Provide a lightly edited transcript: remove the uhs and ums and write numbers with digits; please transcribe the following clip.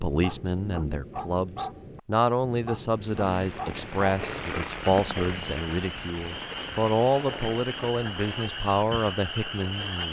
policemen and their clubs, not only the subsidized Express with its falsehoods and ridicule, but all the political and business power of the Hickmans and